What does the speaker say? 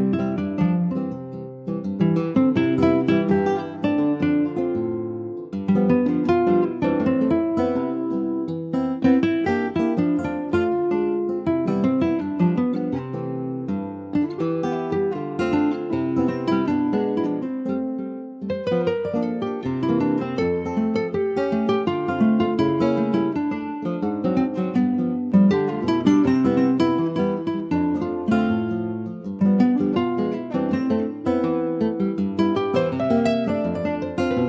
(no speech)